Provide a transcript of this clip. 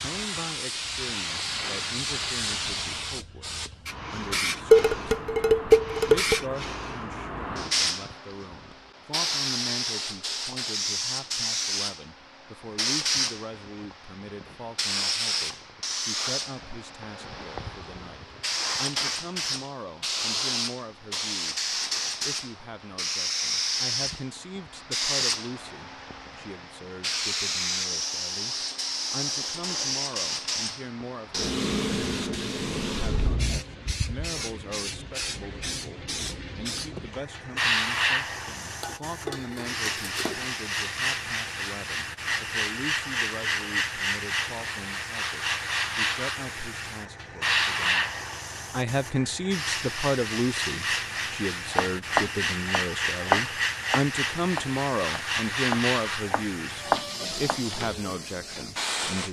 Trained by experience that interference would be hopeless under these circumstances, Miss Garth turned shoulders and left the room. Clock on the mantelpiece pointed to 11:30 before Lucy the Resolute permitted Falkland the Helper to shut up his task there for the night. I'm to come tomorrow and hear more of her views, if you have no objection. I have conceived the part of Lucy, she observed with a demure sally. I'm to come tomorrow and hear more of her views, if you have no objection. Marrables are respectable people, and keep the best company in the country. Clock on the mantelpiece pointed to 11:30 before Lucy the Resolute permitted Falkland the Helper to shut up his task force for the night. I have conceived the part of Lucy, she observed with the demure sally. I'm to come tomorrow and hear more of her views, if you have no objection.